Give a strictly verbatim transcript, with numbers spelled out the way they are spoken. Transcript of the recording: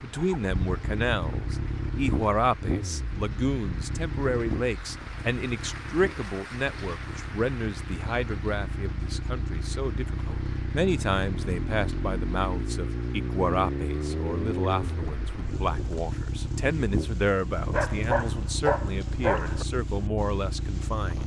Between them were canals, iguarapes, lagoons, temporary lakes, an inextricable network which renders the hydrography of this country so difficult. Many times they passed by the mouths of iguarapes, or little affluents with black waters. Ten minutes or thereabouts, the animals would certainly appear in a circle more or less confined.